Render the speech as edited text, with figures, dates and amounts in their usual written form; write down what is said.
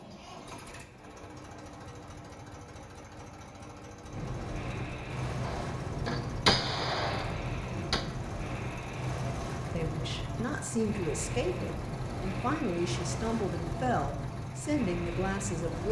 They would not seem to escape it, and finally she stumbled and fell, sending the glasses of